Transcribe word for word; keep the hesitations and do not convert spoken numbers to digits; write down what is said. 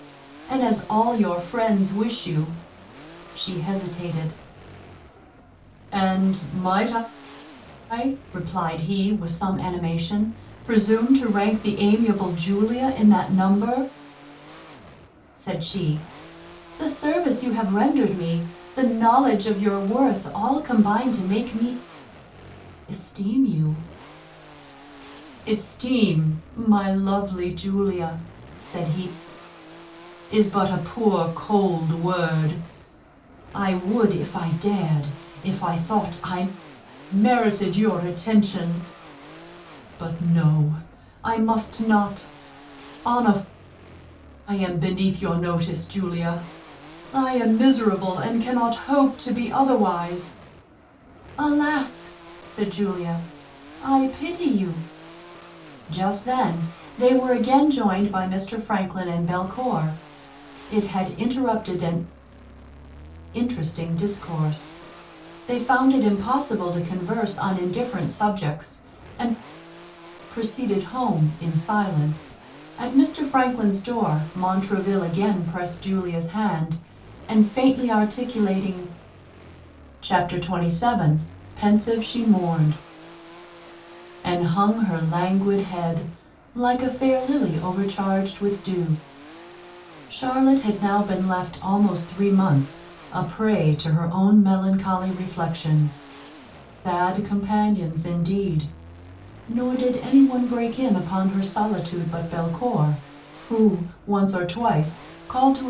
and as all your friends wish you." She hesitated. "And might I," replied he with some animation, "presume to rank the amiable Julia in that number?" Said she, "The service you have rendered me, the knowledge of your worth, all combine to make me esteem you." "Esteem, my lovely Julia," said he, "is but a poor cold word. I would, if I dared, if I thought I merited your attention. But no, I must not. On a I am beneath your notice, Julia. I am miserable and cannot hope to be otherwise." "Alas," said Julia, "I pity you." Just then they were again joined by Mister Franklin and Belcour. It had interrupted an interesting discourse. They found it impossible to converse on indifferent subjects, and proceeded home in silence. At Mister Franklin's door, Montraville again pressed Julia's hand, and faintly articulating, "Chapter twenty-seven, pensive she mourned, and hung her languid head, like a fair lily overcharged with dew." Charlotte had now been left almost three months, a prey to her own melancholy reflections. Sad companions indeed. Nor did anyone break in upon her solitude but Belcour, who, once or twice, called to